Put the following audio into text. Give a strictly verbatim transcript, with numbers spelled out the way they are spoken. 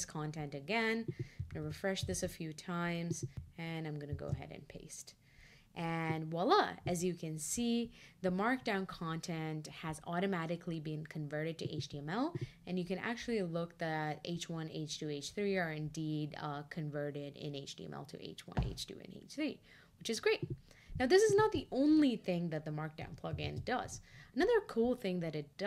content again. I'm going to refresh this a few times, and I'm going to go ahead and paste. And voila, as you can see, the markdown content has automatically been converted to H T M L, and you can actually look that H one, H two, H three are indeed uh, converted in H T M L to H one, H two, and H three, which is great. Now, this is not the only thing that the Markdown plugin does. Another cool thing that it